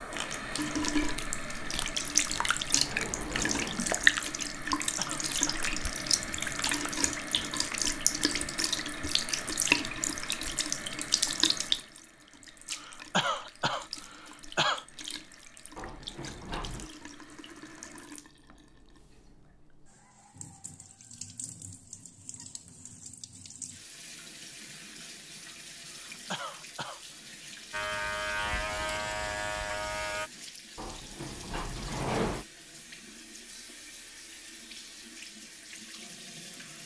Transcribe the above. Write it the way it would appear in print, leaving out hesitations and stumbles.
(no speech)